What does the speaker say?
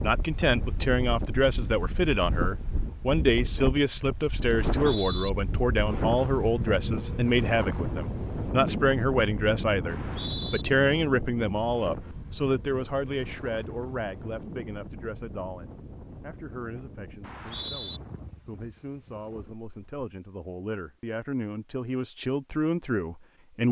Not content with tearing off the dresses that were fitted on her, one day Sylvia slipped upstairs to her wardrobe and tore down all her old dresses and made havoc with them, not sparing her wedding dress either, but tearing and ripping them all up, so that there was hardly a shred or rag left big enough to dress a doll in. After her and his affections came Selwyn, whom he soon saw was the most intelligent of the whole litter. The afternoon till he was chilled through and through,